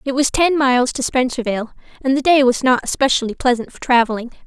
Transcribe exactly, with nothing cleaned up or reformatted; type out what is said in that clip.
It was ten miles to Spencervale, and the day was not especially pleasant for traveling.